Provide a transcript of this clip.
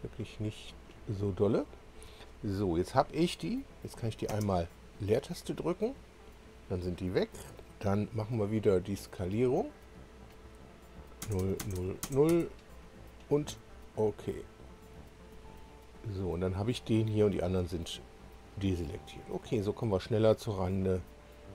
Wirklich nicht so dolle. So, jetzt habe ich die. Jetzt kann ich die einmal Leertaste drücken. Dann sind die weg. Dann machen wir wieder die Skalierung. 0, 0, 0 und okay. So, und dann habe ich den hier und die anderen sind deselektiert. Okay, so kommen wir schneller zur Rande